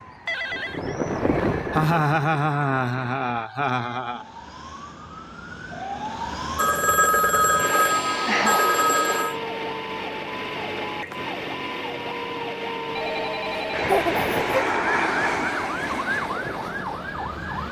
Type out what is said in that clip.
(no speech)